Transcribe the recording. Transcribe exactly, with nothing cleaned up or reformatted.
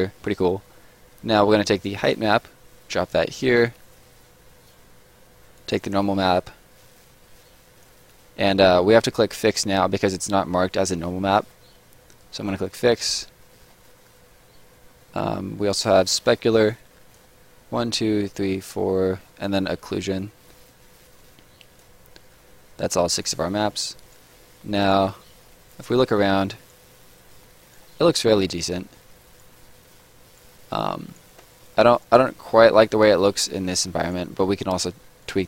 Pretty cool. Now we're going to take the height map, drop that here, take the normal map, and uh, we have to click fix now because it's not marked as a normal map. So I'm going to click fix. Um, we also have specular, one, two, three, four, and then occlusion. That's all six of our maps. Now, if we look around, it looks fairly decent. Um, I don't, I don't quite like the way it looks in this environment, but we can also tweak